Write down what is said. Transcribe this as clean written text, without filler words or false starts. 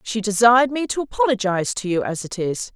She desired me to apologise to you as it is.